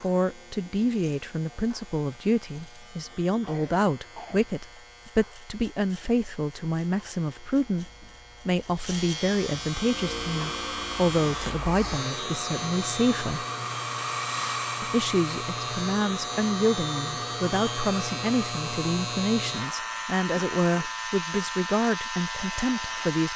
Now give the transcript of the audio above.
For to deviate from the principle of duty is beyond all doubt wicked, but to be unfaithful to my maxim of prudence may often be very advantageous to me, although to abide by it is certainly safer. It issues its commands unyieldingly, without promising anything to the inclinations, and, as it were, with disregard and contempt for these